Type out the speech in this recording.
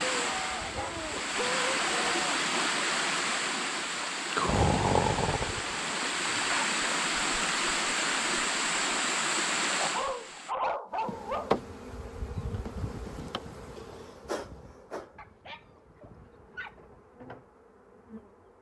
(no speech)